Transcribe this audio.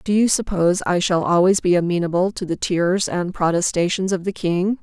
Do you suppose I shall always be amenable to the tears and protestations of the king?